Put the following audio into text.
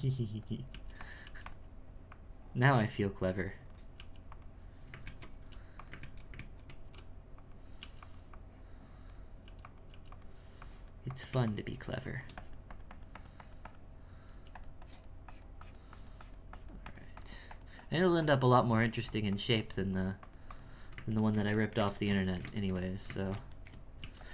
Now I feel clever. It's fun to be clever. Alright. And it'll end up a lot more interesting in shape than the one that I ripped off the internet anyways, so...